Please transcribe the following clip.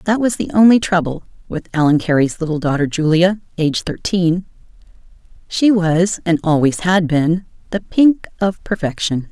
That was the only trouble with Ellen Carey's little daughter Julia, age 13. She was, and always had been, the pink of perfection.